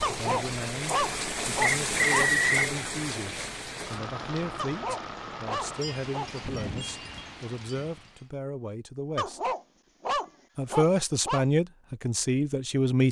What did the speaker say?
Another clear fleet, while still heading for Palomas, was observed to bear away to the west. At first the Spaniard had conceived that she was meeting